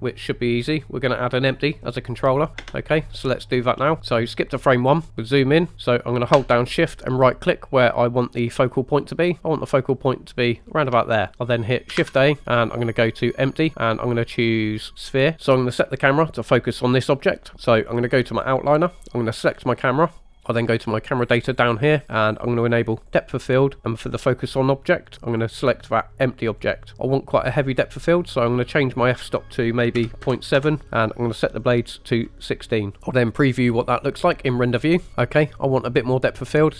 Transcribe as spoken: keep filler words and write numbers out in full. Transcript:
which should be easy. We're going to add an empty as a controller. Okay, so let's do that now. So skip to frame one, we'll zoom in. So I'm going to hold down shift and right click where I want the focal point to be. I want the focal point to be around about there. I'll then hit shift A and I'm going to go to empty and I'm going to choose sphere. So I'm going to set the camera to focus on this object. So I'm going to go to my outliner. I'm going to select my camera. I'll then go to my camera data down here and I'm going to enable depth of field, and for the focus on object I'm going to select that empty object. I want quite a heavy depth of field, so I'm going to change my f-stop to maybe zero point seven and I'm going to set the blades to sixteen. I'll then preview what that looks like in render view. Okay, I want a bit more depth of field,